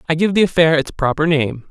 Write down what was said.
I give the affair its proper name.